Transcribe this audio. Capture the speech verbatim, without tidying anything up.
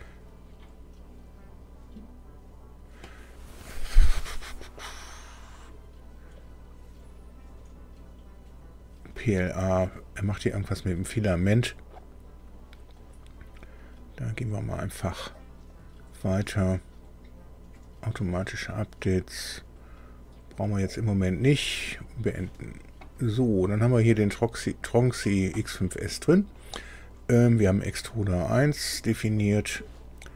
P L A. Er macht hier irgendwas mit dem Filament. Da gehen wir mal einfach weiter. Automatische Updates brauchen wir jetzt im Moment nicht. Beenden. So, dann haben wir hier den Tronxy X fünf S drin. Ähm, wir haben Extruder eins definiert.